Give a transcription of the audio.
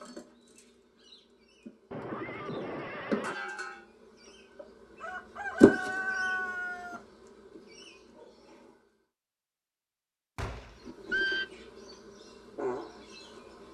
(no speech)